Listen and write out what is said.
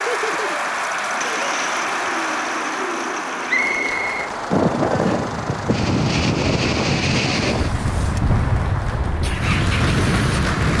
(no speech)